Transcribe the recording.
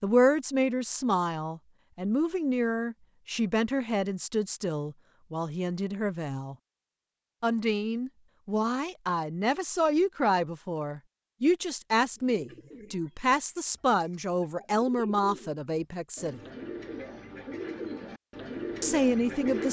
The words made her smile, and moving nearer, she bent her head and stood still while he undid her veil. "Undine, why, I never saw you cry before. You just asked me to pass the sponge over Elmer Moffatt of Apex City." "Say anything of the